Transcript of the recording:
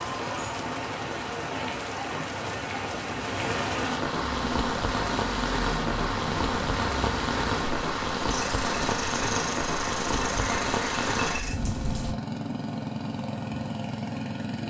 (no speech)